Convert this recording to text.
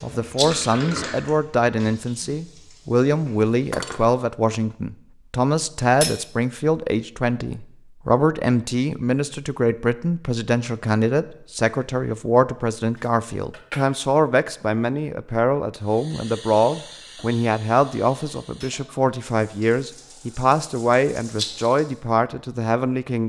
Of the 4 sons, Edward died in infancy, William Willie at 12 at Washington, Thomas Tad at Springfield, age 20, Robert M.T., Minister to Great Britain, presidential candidate, Secretary of War to President Garfield. Became sore vexed by many apparel at home and abroad. When he had held the office of a bishop 45 years, he passed away and with joy departed to the heavenly kingdom.